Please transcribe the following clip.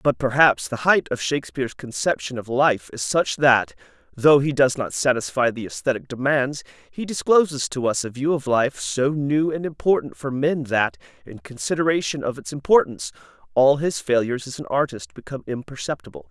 But perhaps the height of Shakespeare's conception of life is such that, though he does not satisfy the aesthetic demands, he discloses to us a view of life so new and important for men that, in consideration of its importance, all his failures as an artist become imperceptible.